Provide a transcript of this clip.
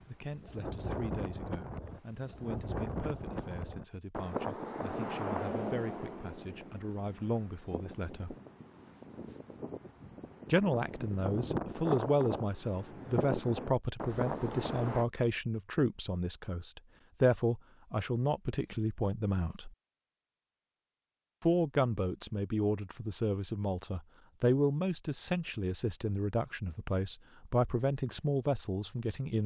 The Kent left us 3 days ago, and as the wind has been perfectly fair since her departure, I think she will have a very quick passage and arrive long before this letter. General Acton knows, full as well as myself, the vessels proper to prevent the disembarkation of troops on this coast. Therefore, I shall not particularly point them out. 4 gunboats may be ordered for the service of Malta. They will most essentially assist in the reduction of the place by preventing small vessels from getting in